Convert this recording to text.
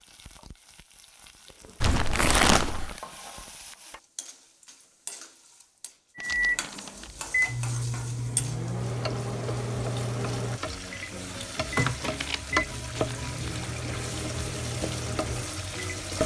(no speech)